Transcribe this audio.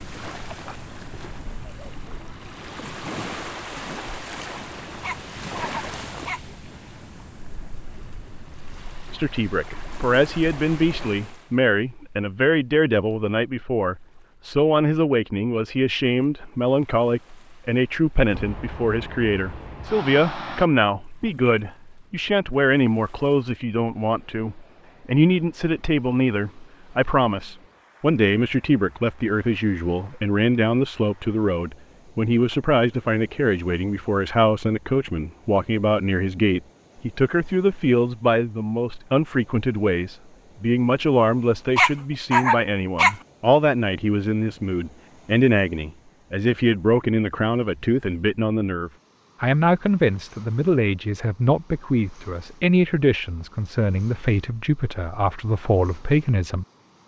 Mr. Tebrick, for as he had been beastly, merry, and a very daredevil the night before, so on his awakening was he ashamed, melancholic, and a true penitent before his Creator. "Sylvia, come now, be good. You shan't wear any more clothes if you don't want to. And you needn't sit at table neither. I promise." One day Mr. Tebrick left the earth as usual, and ran down the slope to the road, when he was surprised to find a carriage waiting before his house and a coachman walking about near his gate. He took her through the fields by the most unfrequented ways, being much alarmed lest they should be seen by anyone. All that night he was in this mood, and in agony, as if he had broken in the crown of a tooth and bitten on the nerve. I am now convinced that the Middle Ages have not bequeathed to us any traditions concerning the fate of Jupiter after the fall of paganism.